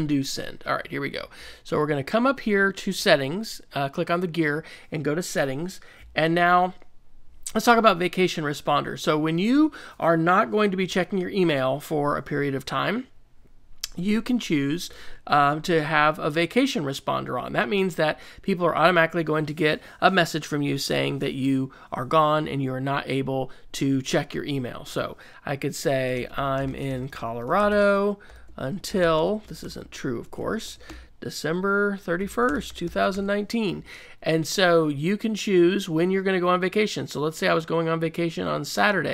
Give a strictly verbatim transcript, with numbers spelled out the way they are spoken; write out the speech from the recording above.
undo send. All right, here we go. So we're going to come up here to settings, uh, click on the gear and go to settings. And now let's talk about vacation responder. So when you are not going to be checking your email for a period of time, you can choose uh, to have a vacation responder on. That means that people are automatically going to get a message from you saying that you are gone and you are not able to check your email. So I could say I'm in Colorado until, this isn't true of course, December thirty-first, two thousand nineteen. And so you can choose when you're going to go on vacation. So let's say I was going on vacation on Saturday.